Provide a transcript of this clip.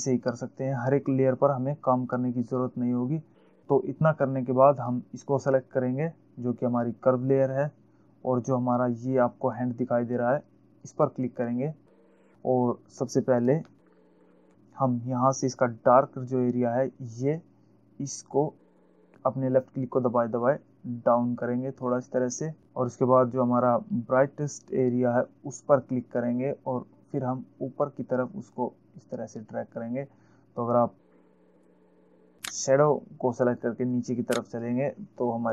सही कर सकते हैं। हर एक लेयर पर हमें काम करने की ज़रूरत नहीं होगी। तो इतना करने के बाद हम इसको सेलेक्ट करेंगे जो कि हमारी कर्व लेयर है, और जो हमारा ये आपको हैंड दिखाई दे रहा है इस पर क्लिक करेंगे। और सबसे पहले हम यहाँ से इसका डार्क जो एरिया है ये इसको अपने लेफ्ट क्लिक को दबाए दबाए डाउन करेंगे थोड़ा इस तरह से। और उसके बाद जो हमारा ब्राइटेस्ट एरिया है उस पर क्लिक करेंगे और फिर हम ऊपर की तरफ उसको इस तरह से ड्रैग करेंगे। तो अगर आप शेडो को सेलेक्ट करके नीचे की तरफ चलेंगे तो हमारे